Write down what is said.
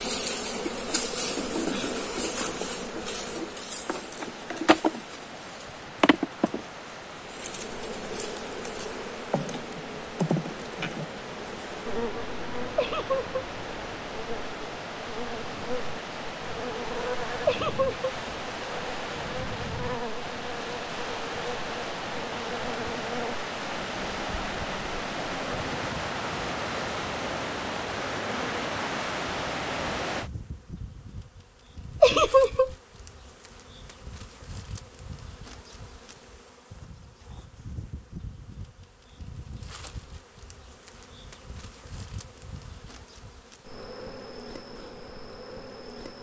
(no speech)